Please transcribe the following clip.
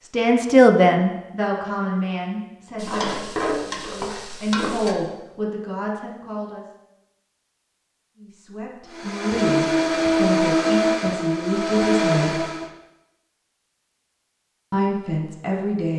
"Stand still, then, thou common man," said Joseph, "and behold what the gods have called us." He swept Marie from her feet as he moved with his hand. "I fence every day